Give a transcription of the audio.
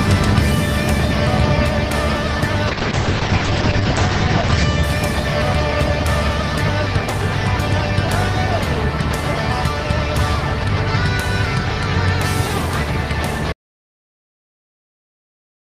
(no speech)